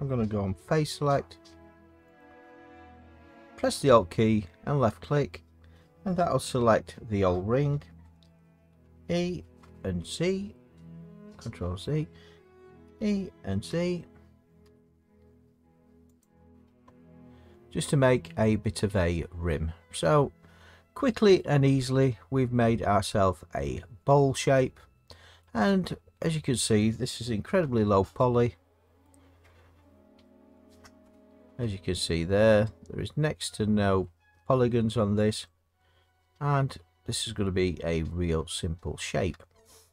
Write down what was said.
I'm going to go on face select, press the Alt key and left click, and that will select the old ring. E and C, Control C, E and C, just to make a bit of a rim. So quickly and easily we've made ourselves a bowl shape, and as you can see, this is incredibly low poly. As you can see there is next to no polygons on this, and this is going to be a real simple shape.